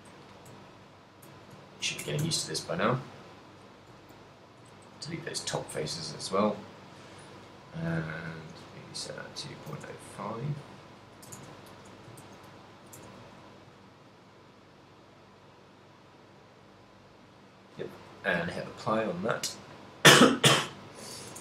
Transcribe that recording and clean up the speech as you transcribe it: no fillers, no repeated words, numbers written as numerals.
You should be getting used to this by now. Delete those top faces as well. And maybe set that to 0.05. Yep, and hit apply on that.